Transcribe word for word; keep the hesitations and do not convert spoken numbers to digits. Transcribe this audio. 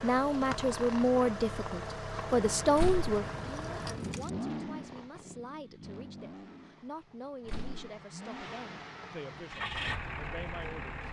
Now matters were more difficult, for the stones were... Once or twice we must slide to reach them, not knowing if we should ever stop again. The officials, obey my orders.